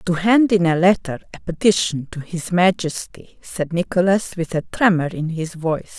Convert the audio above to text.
"To hand in a letter, a petition to His Majesty," said Nicholas with a tremor in his voice.